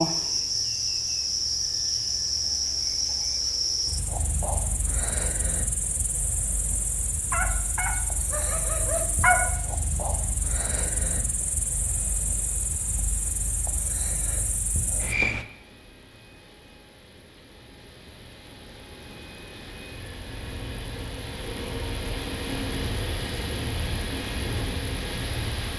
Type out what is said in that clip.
(no speech)